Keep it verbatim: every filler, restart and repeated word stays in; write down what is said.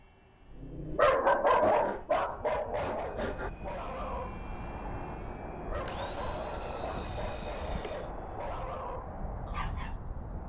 (no speech)